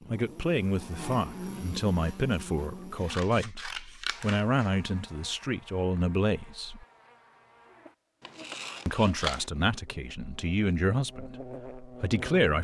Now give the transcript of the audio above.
I got playing with the fire until my pinafore caught alight, when I ran out into the street all in a blaze. In contrast on that occasion to you and your husband, I declare I